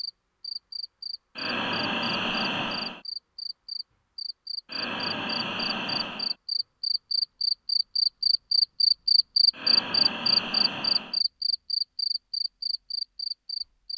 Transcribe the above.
(no speech)